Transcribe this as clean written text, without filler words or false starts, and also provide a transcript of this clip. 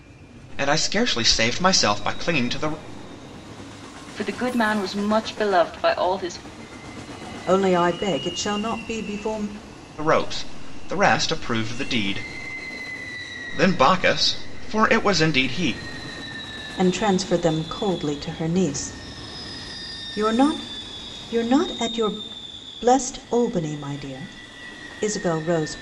And I scarcely saved myself by clinging to the... For the good man was much beloved by all his... Only I beg it shall not be before... The ropes. The rest approved of the deed. Then Bacchus, for it was indeed he... And transferred them coldly to her niece. You're not at your blessed Albany, my dear. Isabel rose